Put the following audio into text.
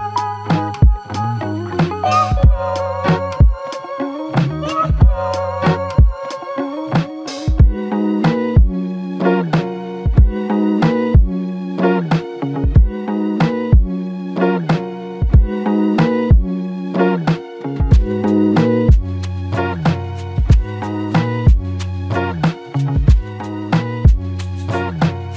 (no speech)